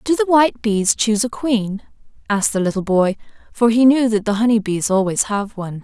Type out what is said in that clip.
"Do the white bees choose a queen?" asked the little boy, for he knew that the honey bees always have one.